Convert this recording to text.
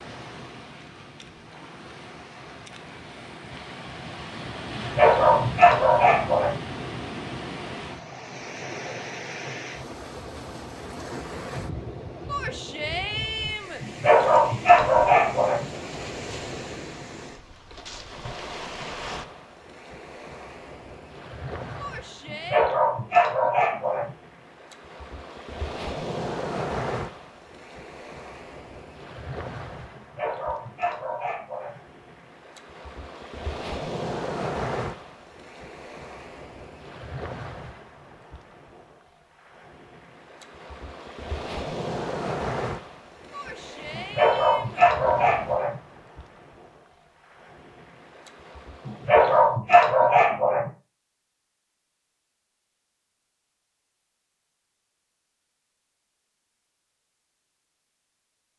For shame! For shame!